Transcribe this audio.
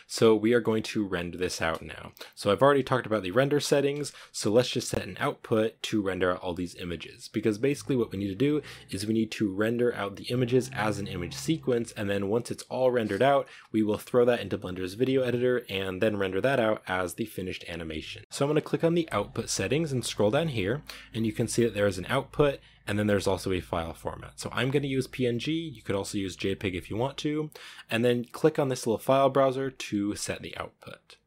So we are going to render this out now. So I've already talked about the render settings, so let's just set an output to render out all these images, because basically what we need to do is we need to render out the images as an image sequence, and then once it's all rendered out, we will throw that into Blender's video editor and then render that out as the finished animation. So I'm going to click on the output settings and scroll down here, and you can see that there is an output, and then there's also a file format. So I'm going to use PNG, you could also use JPEG if you want to, and then click on this little file browser to set the output.